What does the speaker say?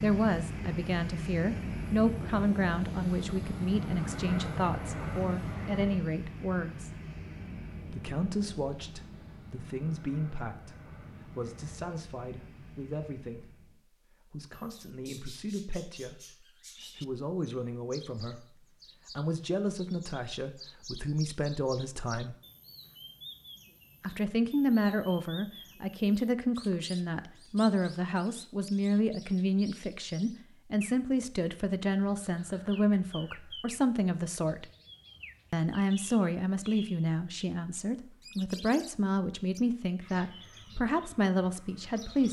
There was, I began to fear, no common ground on which we could meet and exchange thoughts, or, at any rate, words. The Countess watched the things being packed, was dissatisfied with everything, was constantly in pursuit of Petya, who was always running away from her, and was jealous of Natasha, with whom he spent all his time. After thinking the matter over, I came to the conclusion that Mother of the House was merely a convenient fiction and simply stood for the general sense of the womenfolk, or something of the sort. Then I am sorry I must leave you now, she answered, with a bright smile which made me think that perhaps my little speech had pleased